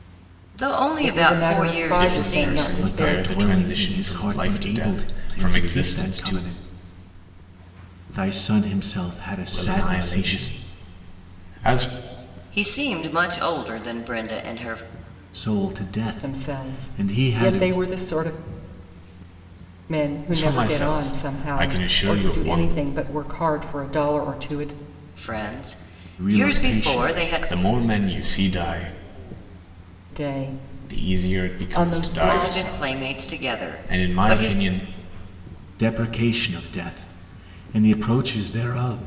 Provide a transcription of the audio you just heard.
Though only about 4 years of seniors. The veritable transition is called life to death, from existence to Thy son himself had a sadness. He seemed much older than Brenda and her soul to death themselves, and he had. Yet they were the sort of men who never get on somehow, I can assure you do anything but work hard for $1 or $2. Friends. Years before they had. The more men you see die, the easier it becomes to die yourself. Playmates together. And in my opinion, deprecation of death and the approaches thereof